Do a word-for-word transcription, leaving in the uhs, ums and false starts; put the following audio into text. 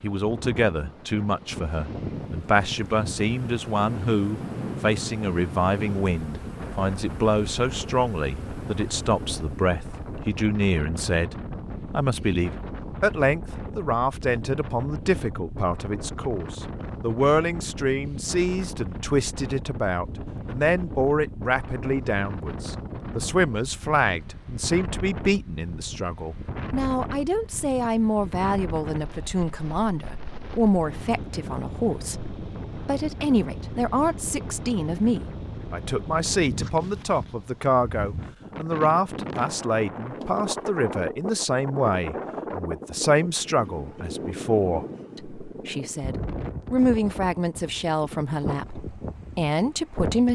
He was altogether too much for her, and Bathsheba seemed as one who, facing a reviving wind, finds it blow so strongly that it stops the breath. He drew near and said, "I must be leaving." At length the raft entered upon the difficult part of its course. The whirling stream seized and twisted it about, and then bore it rapidly downwards. The swimmers flagged and seemed to be beaten in the struggle. Now, I don't say I'm more valuable than a platoon commander, or more effective on a horse, but at any rate, there aren't sixteen of me. I took my seat upon the top of the cargo, and the raft, thus laden, passed the river in the same way, and with the same struggle as before, she said, removing fragments of shell from her lap. And to put him